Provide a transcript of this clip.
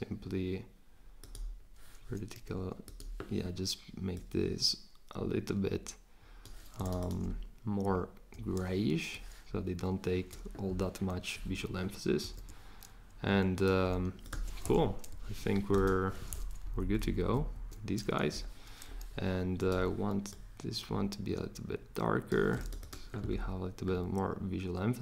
simply vertical, yeah, just make this a little bit more grayish, so they don't take all that much visual emphasis. And cool, I think we're good to go, these guys. And I want this one to be a little bit darker, so we have a little bit more visual emphasis.